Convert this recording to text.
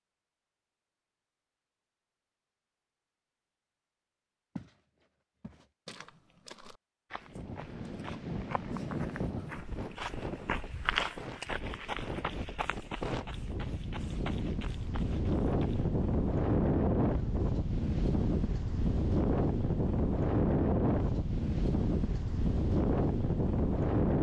(no speech)